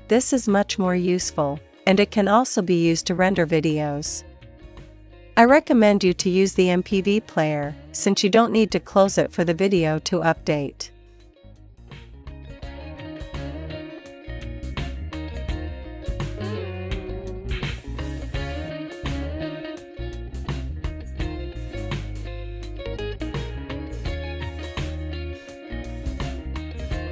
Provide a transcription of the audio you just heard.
This is much more useful, and it can also be used to render videos. I recommend you to use the MPV player, since you don't need to close it for the video to update.